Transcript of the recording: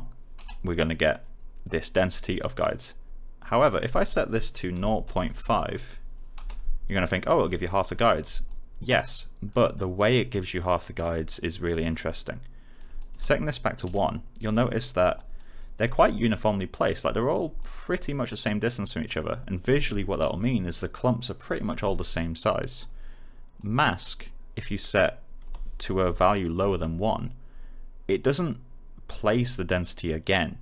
we're going to get this density of guides. However, if I set this to 0.5, you're going to think, oh, it'll give you half the guides. Yes, but the way it gives you half the guides is really interesting. Setting this back to 1, you'll notice that they're quite uniformly placed, like they're all pretty much the same distance from each other, and visually what that'll mean is the clumps are pretty much all the same size. Mask, if you set to a value lower than 1, it doesn't place the density again,